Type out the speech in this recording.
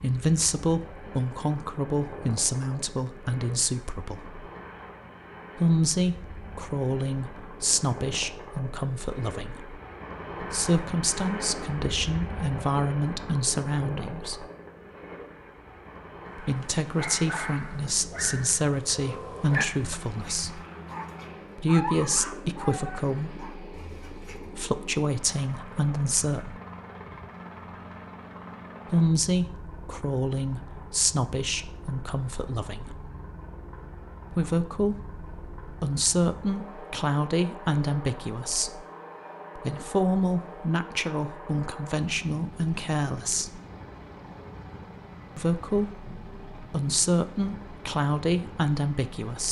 invincible, unconquerable, insurmountable and insuperable. Clumsy, crawling, snobbish and comfort-loving. Circumstance, condition, environment and surroundings. Integrity, frankness, sincerity and truthfulness. Dubious, equivocal, fluctuating and uncertain. Clumsy, crawling, snobbish and comfort-loving. Equivocal, uncertain, cloudy and ambiguous. Informal, natural, unconventional and careless. Equivocal, uncertain, cloudy and ambiguous.